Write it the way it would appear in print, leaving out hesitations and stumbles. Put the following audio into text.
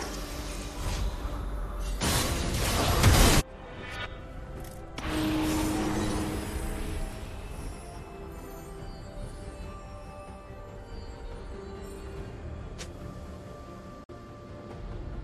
(no speech)